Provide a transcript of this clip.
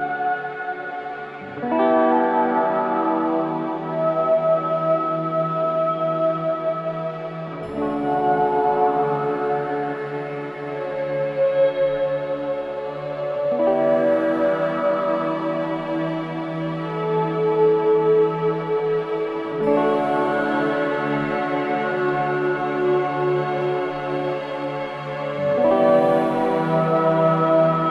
(no speech)